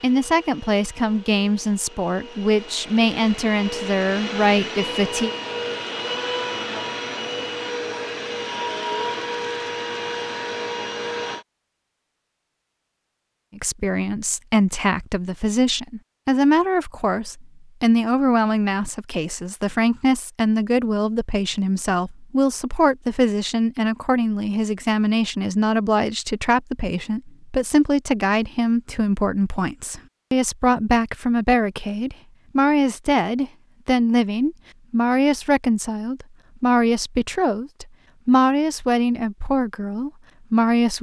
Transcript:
In the second place come games and sport, which may enter into their right if fatigue. Experience and tact of the physician. As a matter of course, in the overwhelming mass of cases, the frankness and the goodwill of the patient himself will support the physician, and accordingly his examination is not obliged to trap the patient, but simply to guide him to important points. Marius brought back from a barricade, Marius dead, then living, Marius reconciled, Marius betrothed, Marius wedding a poor girl, Marius